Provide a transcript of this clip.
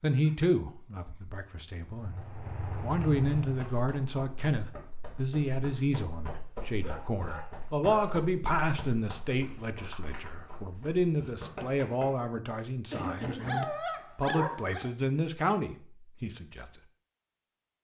Then he, too, left the breakfast table and, wandering into the garden, saw Kenneth busy at his easel in a shady corner. A law could be passed in the state legislature forbidding the display of all advertising signs in public places in this county, he suggested.